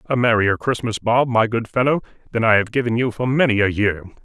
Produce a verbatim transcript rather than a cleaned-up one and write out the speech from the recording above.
A merrier Christmas, Bob, my good fellow, than I have given you for many a year.